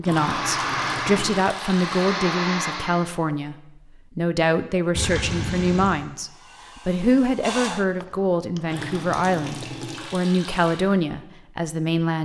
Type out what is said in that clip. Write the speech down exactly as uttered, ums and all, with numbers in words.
Argonauts drifted up from the gold diggings of California. No doubt they were searching for new mines. But who had ever heard of gold in Vancouver Island, or in New Caledonia, as the mainland